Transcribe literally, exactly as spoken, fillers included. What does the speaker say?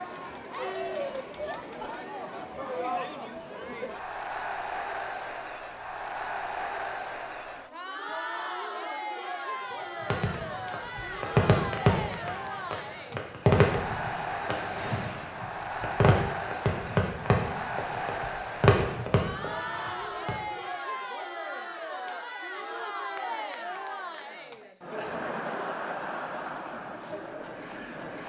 (no speech)